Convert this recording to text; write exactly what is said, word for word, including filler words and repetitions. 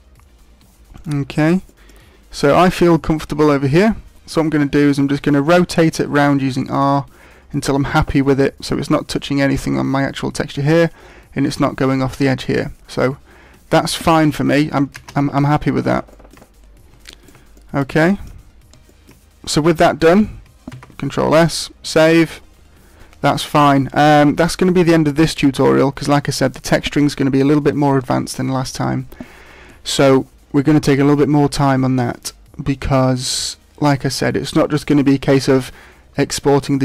Okay, so I feel comfortable over here. So what I'm going to do is I'm just going to rotate it round using R until I'm happy with it, so it's not touching anything on my actual texture here and it's not going off the edge here. So that's fine for me. I'm, I'm, I'm happy with that. Okay, so with that done, Control S, save. That's fine. Um, that's going to be the end of this tutorial, because like I said, the texturing is going to be a little bit more advanced than last time. So we're going to take a little bit more time on that, because like I said, it's not just going to be a case of exporting the